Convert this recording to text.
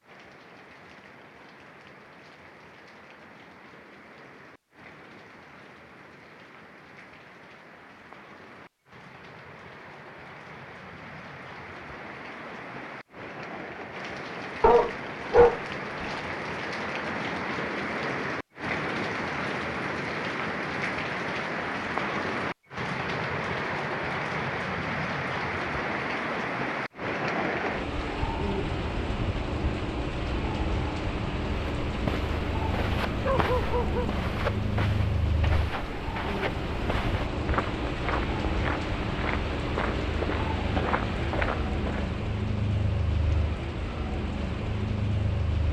(no speech)